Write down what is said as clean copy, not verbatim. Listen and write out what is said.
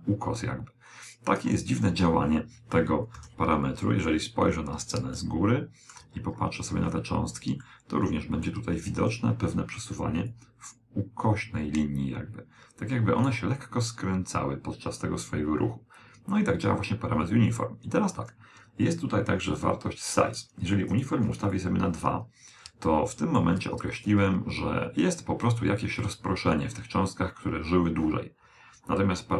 ukos jakby. Takie jest dziwne działanie tego parametru. Jeżeli spojrzę na scenę z góry i popatrzę sobie na te cząstki, to również będzie tutaj widoczne pewne przesuwanie w ukośnej linii jakby. Tak jakby one się lekko skręcały podczas tego swojego ruchu. No i tak działa właśnie parametr uniform. I teraz tak, jest tutaj także wartość size. Jeżeli uniform ustawię sobie na 2, to w tym momencie określiłem, że jest po prostu jakieś rozproszenie w tych cząstkach, które żyły dłużej. Natomiast